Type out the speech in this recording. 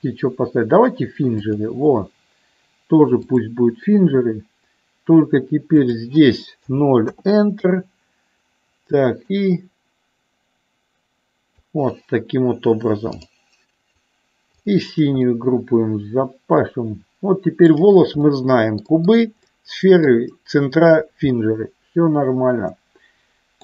И что поставить? Давайте финджеры. Во. Тоже пусть будет финджеры. Только теперь здесь 0 Enter. Так, и вот таким вот образом. И синюю группу запашем. Вот теперь волос мы знаем. Кубы, сферы, центра, финджеры. Все нормально.